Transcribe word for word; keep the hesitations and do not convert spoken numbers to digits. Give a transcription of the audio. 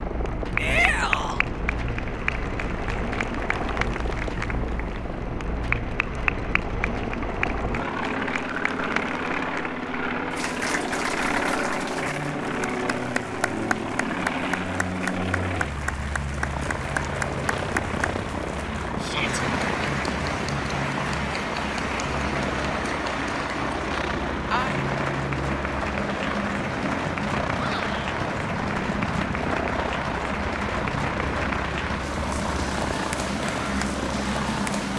(no speech)